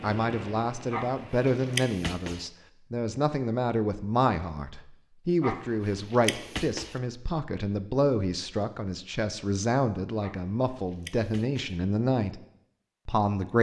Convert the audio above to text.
I might have lasted it out better than many others. There was nothing the matter with my heart. He withdrew his right fist from his pocket, and the blow he struck on his chest resounded like a muffled detonation in the night. Upon the great